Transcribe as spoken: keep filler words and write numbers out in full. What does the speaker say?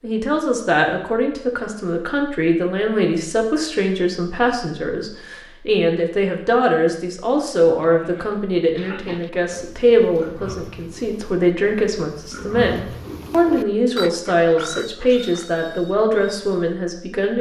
He tells us that, according to the custom of the country, the landladies sup with strangers and passengers, and if they have daughters, these also are of the company to entertain the guests at table with pleasant conceits, where they drink as much as the men. Formed in the usual style of such pages that the well-dressed woman has begun to